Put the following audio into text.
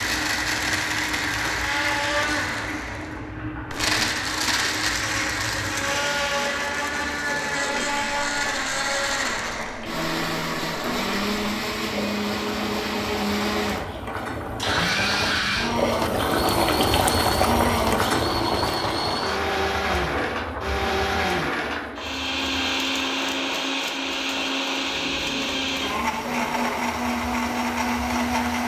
(no speech)